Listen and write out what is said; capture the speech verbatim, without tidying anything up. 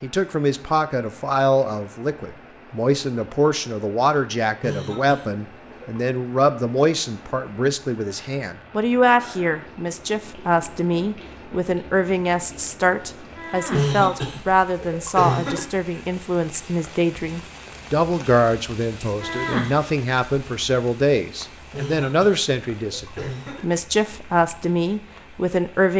He took from his pocket a phial of liquid, moistened a portion of the water jacket of the weapon, and then rubbed the moistened part briskly with his hand. "What are you at here, mischief?" asked Demi, with an Irving-esque start, as he felt rather than saw a disturbing influence in his daydream. Double guards were then posted, and nothing happened for several days. And then another sentry disappeared. "Mischief?" asked Demi, with an Irving